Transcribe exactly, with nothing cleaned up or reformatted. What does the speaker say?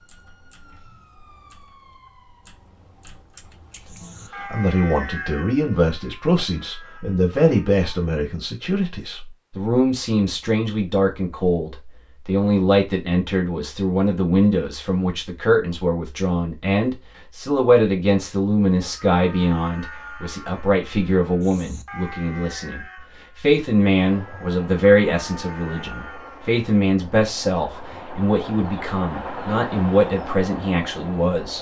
and that he wanted to reinvest its proceeds in the very best American securities. The room seemed strangely dark and cold. The only light that entered was through one of the windows from which the curtains were withdrawn, and, silhouetted against the luminous sky beyond, was the upright figure of a woman, looking and listening. Faith in man was of the very essence of religion. Faith in man's best self, in what he would become, not in what at present he actually was.